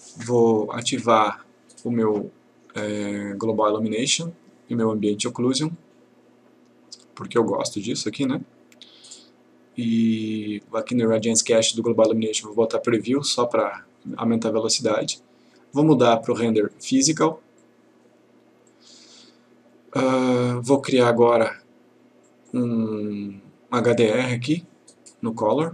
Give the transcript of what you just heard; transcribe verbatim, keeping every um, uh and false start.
vou ativar o meu é, Global Illumination e o meu Ambient Occlusion, porque eu gosto disso aqui, né? E aqui no Radiance Cache do Global Illumination vou botar Preview só para aumentar a velocidade. Vou mudar para o Render Physical. Uh, vou criar agora um H D R aqui no Color.